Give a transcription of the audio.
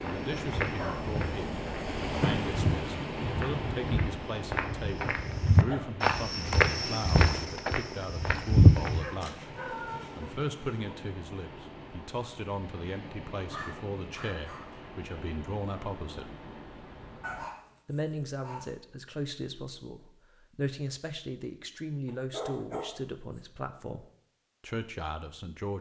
The dishes have been brought in and made this mess. Philip, taking his place at the table, drew from his pocket the flour which he had picked out of his water bowl at lunch, and first putting it to his lips, he tossed it onto the empty place before the chair, which had been drawn up opposite. The men examined it as closely as possible, noting especially the extremely low stool which stood upon its platform. Churchyard of St. George